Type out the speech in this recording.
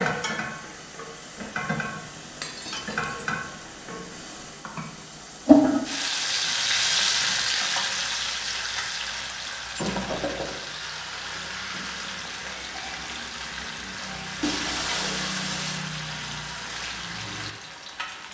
(no speech)